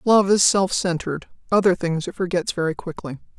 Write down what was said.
Love is self-centered. Other things it forgets very quickly.